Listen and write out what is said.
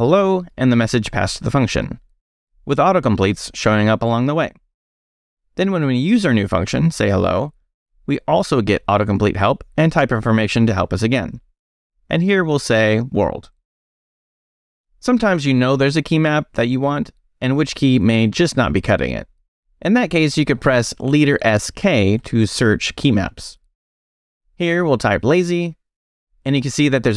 hello, and the message passed to the function, with autocompletes showing up along the way. Then when we use our new function, say hello, we also get autocomplete help and type information to help us again. And here we'll say world. Sometimes you know there's a key map that you want, and which key may just not be cutting it. In that case, you could press leader SK to search key maps. Here we'll type lazy, and you can see that there's